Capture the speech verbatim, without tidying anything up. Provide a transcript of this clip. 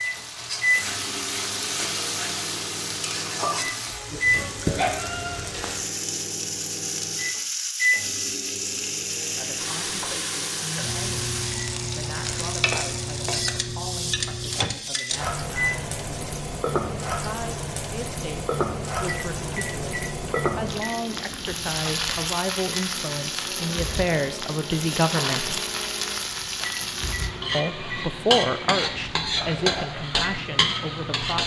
Has long exercised a rival influence in the affairs of a busy government. Before arched, as if in compassion over the